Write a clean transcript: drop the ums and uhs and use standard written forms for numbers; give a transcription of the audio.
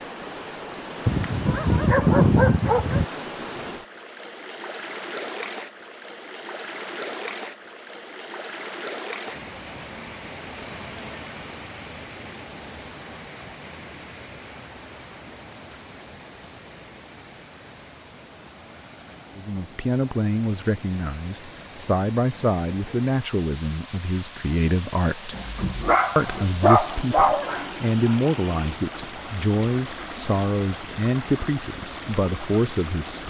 The realism of piano playing was recognized side by side with the naturalism of his creative art. Part of this people, and immortalized its joys, sorrows, and caprices by the force of his